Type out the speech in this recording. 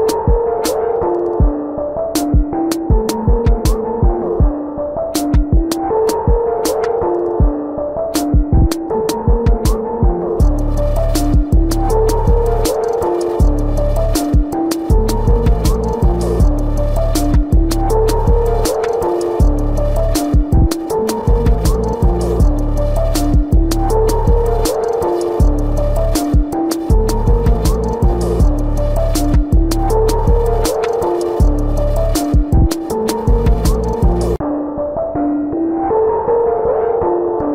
(no speech)